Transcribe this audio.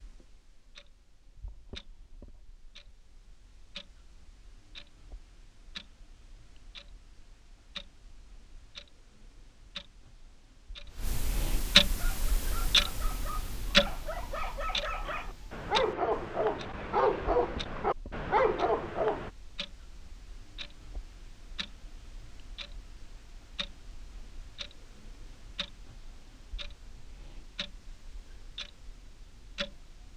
(no speech)